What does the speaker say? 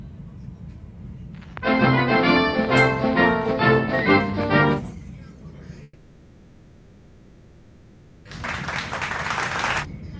(no speech)